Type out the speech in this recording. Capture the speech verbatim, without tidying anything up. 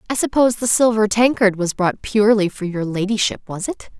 I suppose the silver tankard was brought purely for your ladyship, was it?